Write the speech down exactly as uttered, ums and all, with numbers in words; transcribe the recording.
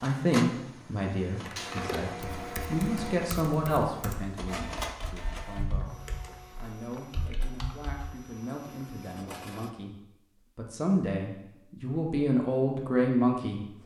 I think, my dear, he said, you must get someone else for painting on the combo. I know that in a flash you can melt into them like a monkey, but someday you will be an old gray monkey